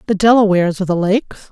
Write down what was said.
The Delawares are the lakes.